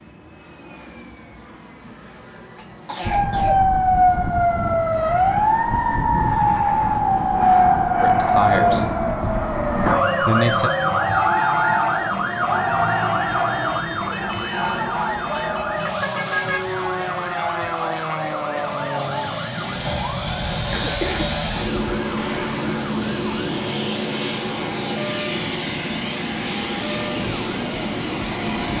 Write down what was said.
Or desires. Then they said,